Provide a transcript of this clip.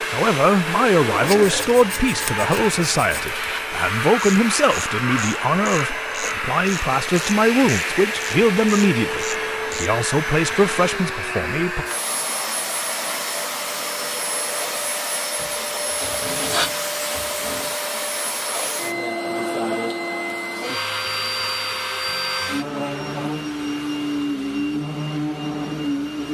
However, my arrival restored peace to the whole society, and Vulcan himself did me the honor of applying plasters to my wounds, which healed them immediately. He also placed refreshments before me.